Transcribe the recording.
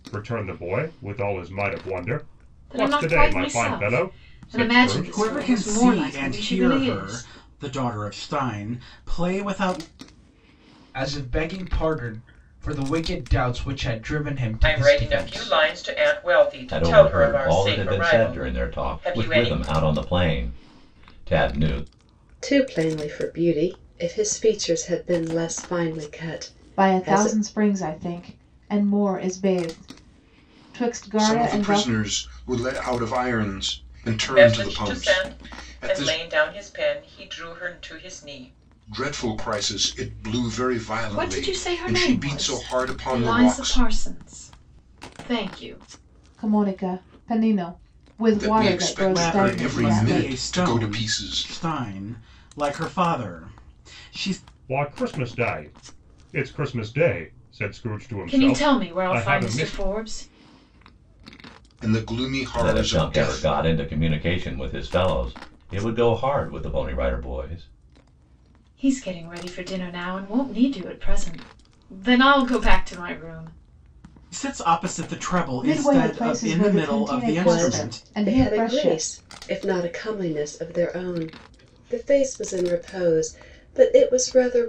returned the boy, with all his might of wonder. What's today, my fine fellow? Imagine whoever can see and hear her, the daughter of Stein, play without... As if begging pardon for the wicked doubts which had driven him to his defense. I'm writing a few lines to Aunt Wealthy to tell her of our all safe that had been said during their talk with Rhythm out on the plain. Tad knew. Too plainly for beauty, if his features had been less finely cut. By 1,000 springs, I think, and more is bathed. Twixt Garda some of the prisoners were let out of irons and turned to the pumps. And laying down his pen, he drew her to his knee. Dreadful crisis, it blew very violently. What did you say her name was? And she beat so hard upon the rocks. Eliza Parsons. Thank you. Camonica, Panino, with water that grows stagnant every minute to go to pieces. Stein, like her father. She's... Why, Christmas Day. It's Christmas Day, said Scrooge to himself. Can you tell me where I'll find Mr. Forbes? In the gloomy horrors of death. If Dunk ever got into communication with his fellows, it would go hard with the Pony Rider boys. He's getting ready for dinner now and won't need you at present. Then I'll go back to my room. He sits opposite the treble instead of in the middle of the instrument. And they had a grace, if not a comeliness, of their own. The face was in repose, but it was rather